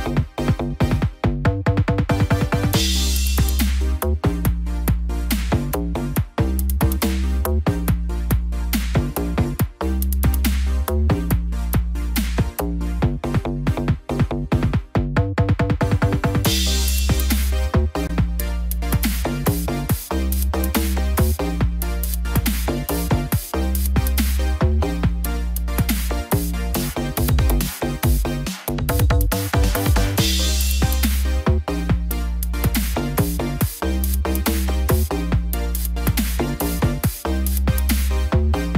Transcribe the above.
(no speech)